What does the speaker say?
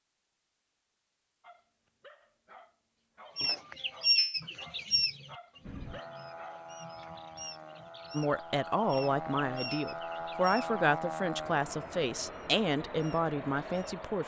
More at all like my ideal, for I forgot the French class of face, and embodied my fancy portrait